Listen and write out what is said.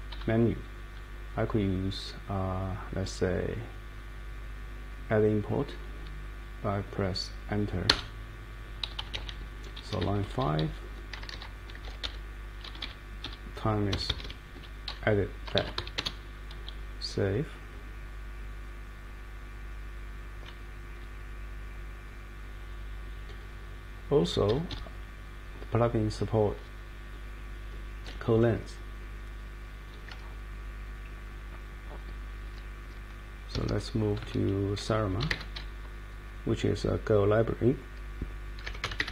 menu. I could use, let's say, add import by press enter. So line 5, time is added back. Save. Also, the plugin support code length. So let's move to Sarama, which is a Go library.